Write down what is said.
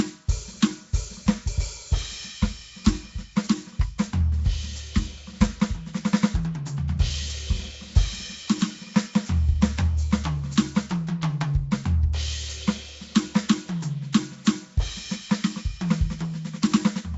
(no speech)